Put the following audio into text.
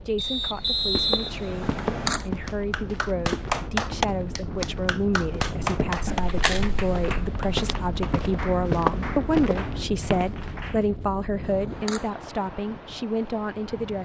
Jason caught the place from the tree and hurried through the grove, the deep shadows of which were illuminated as he passed by the golden glory of the precious object that he bore along. "I wonder," she said, letting fall her hood, and without stopping she went on into the dressing room.